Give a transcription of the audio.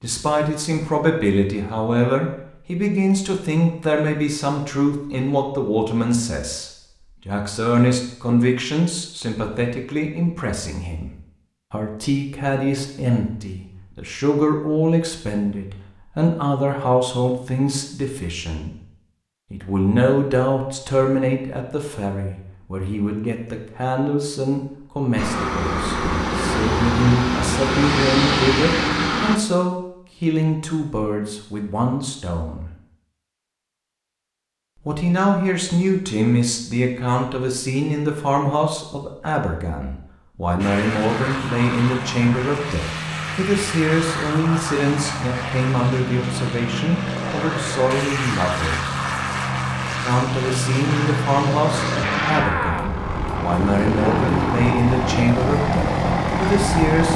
Despite its improbability, however, he begins to think there may be some truth in what the waterman says, Jack's earnest convictions sympathetically impressing him. Her tea caddy is empty, the sugar all expended, and other household things deficient. It will no doubt terminate at the ferry, where he will get the candles and comestibles, saving him a second journey thither, and so killing 2 birds with 1 stone. What he now hears new to him is the account of a scene in the farmhouse of Abergann, while Mary Morgan lay in the chamber of death, with a series of incidents that came under the observation of her sorrowing lover. Account of a scene in the farmhouse of Abergann, while Mary Morgan lay in the chamber of death, with a series